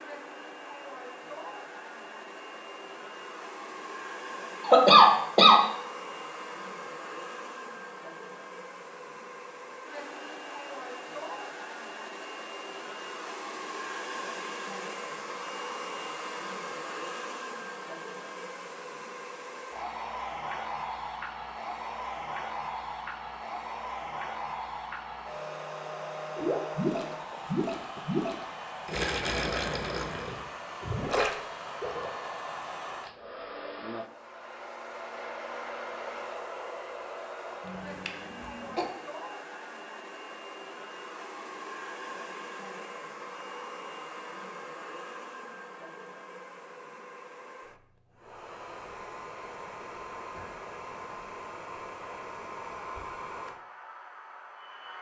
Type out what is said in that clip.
(no speech)